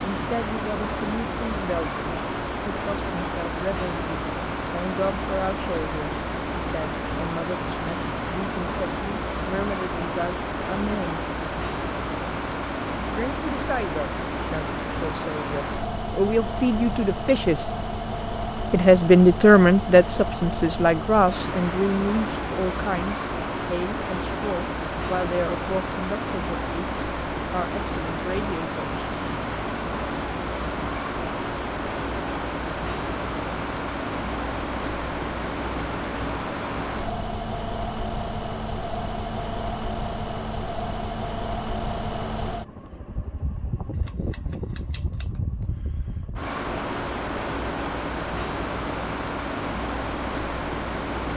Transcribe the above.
Instead, we got a solution built with customers that readily find jobs for our children, he said, when Mother Smith, weeping simply, murmured a doubt unknown. Bring to the cider, shouted the soldier, or we'll feed you to the fishes. It has been determined that substances like grass and green leaves of all kinds, hay and straw, while they are poor conductors of heat, are excellent radiators.